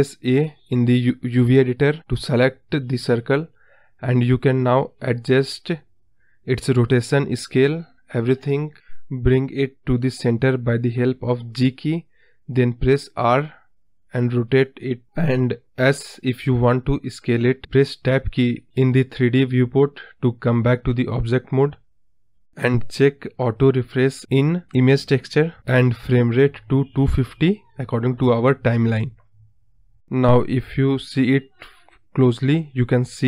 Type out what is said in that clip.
press A in the UV editor to select the circle, and you can now adjust its rotation, scale, everything. Bring it to the center by the help of G key, then press R and rotate it, and S if you want to scale it. Press Tab key in the 3D viewport to come back to the object mode, and check auto refresh in image texture and frame rate to 250 according to our timeline. Now if you see it closely, you can see